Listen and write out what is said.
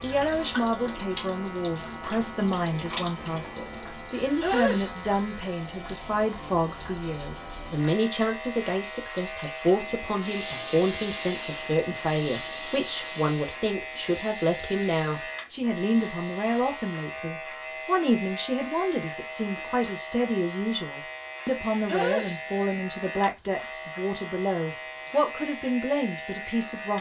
The yellowish marbled paper on the wall pressed the mind as one passed it. The indeterminate, dun paint had defied fog for years. The many chances against success had forced upon him a haunting sense of certain failure, which, one would think, should have left him now. She had leaned upon the rail often lately. One evening she had wondered if it seemed quite as steady as usual. Upon the rail and falling into the black depths of water below, what could have been blamed but a piece of rock?